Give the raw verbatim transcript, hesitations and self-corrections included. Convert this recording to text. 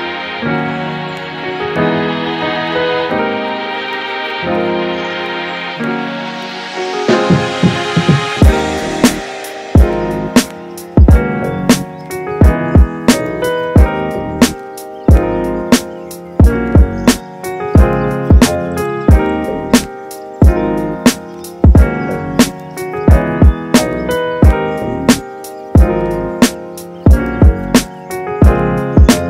(no speech)